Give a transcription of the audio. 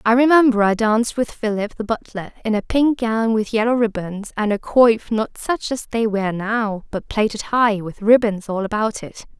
I remember I danced with Philip the butler in a pink gown with yellow ribbons and a coif not such as they wear now, but plaited high with ribbons all about it.